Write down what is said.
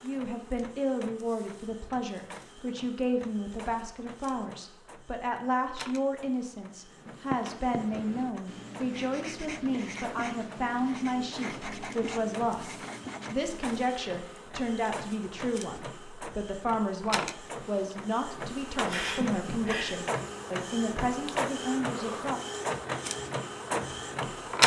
You have been ill rewarded for the pleasure which you gave me with the basket of flowers, but at last your innocence has been made known. Rejoice with me, for I have found my sheep, which was lost." This conjecture turned out to be the true one, but the farmer's wife was not to be turned from her conviction, but in the presence of the angels of God.